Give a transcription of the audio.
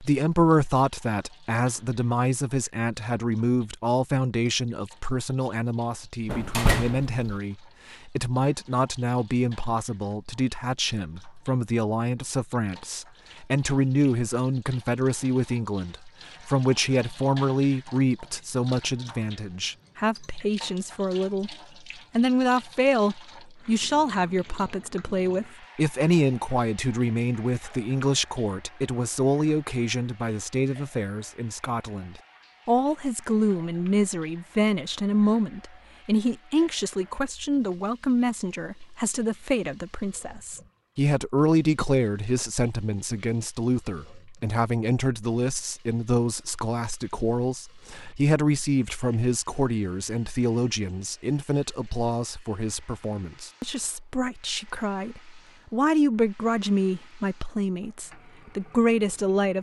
The emperor thought that, as the demise of his aunt had removed all foundation of personal animosity between him and Henry, it might not now be impossible to detach him from the alliance of France, and to renew his own confederacy with England, from which he had formerly reaped so much advantage. Have patience for a little, and then without fail, you shall have your puppets to play with. If any inquietude remained with the English court, it was solely occasioned by the state of affairs in Scotland. All his gloom and misery vanished in a moment, and he anxiously questioned the welcome messenger as to the fate of the princess. He had early declared his sentiments against Luther, and having entered the lists in those scholastic quarrels, he had received from his courtiers and theologians infinite applause for his performance. "Such a sprite," she cried. "Why do you begrudge me, my playmates, the greatest delight of